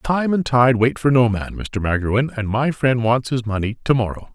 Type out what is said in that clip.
Time and tide wait for no man, Mr. Magruin, and my friend wants his money tomorrow.